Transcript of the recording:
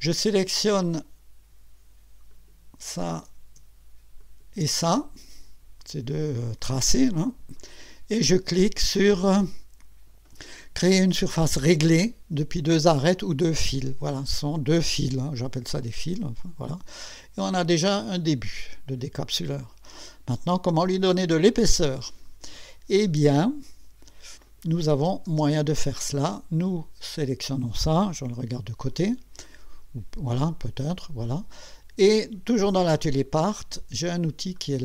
Je sélectionne ça et ça, ces deux tracés là, et je clique sur créer une surface réglée depuis 2 arêtes ou 2 fils. Voilà, ce sont 2 fils, hein, j'appelle ça des fils. Enfin, voilà. Et on a déjà un début de décapsuleur. Maintenant, comment lui donner de l'épaisseur? Eh bien, nous avons moyen de faire cela. Nous sélectionnons ça, je le regarde de côté. Voilà, peut-être, voilà. Et toujours dans l'atelier Part, j'ai un outil qui est